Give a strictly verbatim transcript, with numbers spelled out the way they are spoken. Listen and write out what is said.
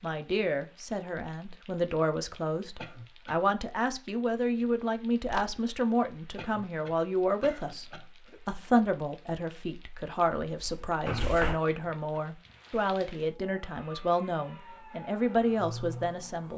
"My dear," said her aunt, when the door was closed, "I want to ask you whether you would like me to ask Mister Morton to come here while you are with us?" A thunderbolt at her feet could hardly have surprised or annoyed her more. The punctuality at dinner time was well known, and everybody else was then assembled.